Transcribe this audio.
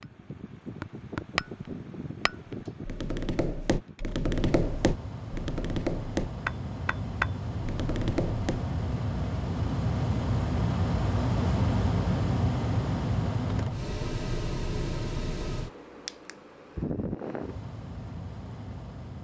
(no speech)